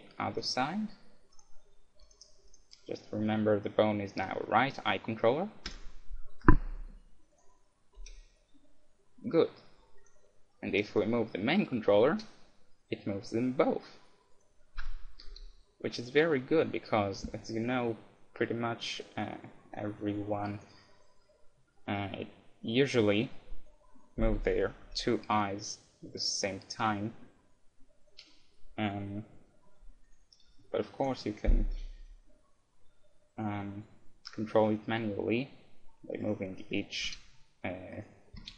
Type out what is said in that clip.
other side. Just remember the bone is now right eye controller. Good. And if we move the main controller, it moves them both. Which is very good because, as you know, pretty much everyone usually move their two eyes at the same time. But of course you can control it manually by moving each